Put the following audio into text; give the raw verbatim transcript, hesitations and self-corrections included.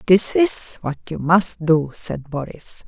This is what you must do, said Boris.